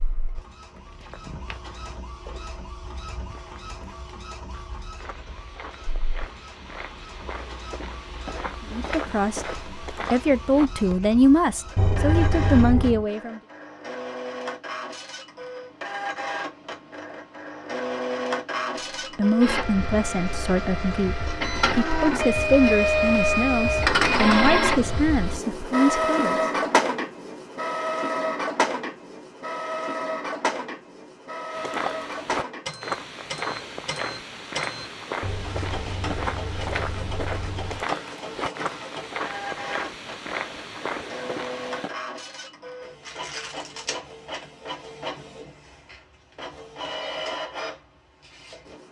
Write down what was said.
Eat the crust. If you're told to, then you must. So he took the monkey away from... the most unpleasant sort of meat. He pokes his fingers in his nose and wipes his hands to cleanse clothes.